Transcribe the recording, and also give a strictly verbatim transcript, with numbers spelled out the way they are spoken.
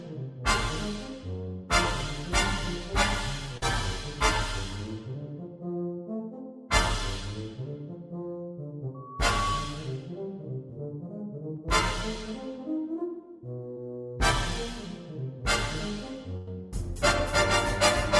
(no speech)